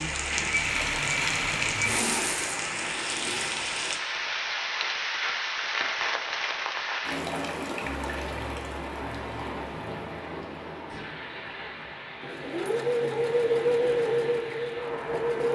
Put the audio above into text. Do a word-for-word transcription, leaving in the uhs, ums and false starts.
(no speech)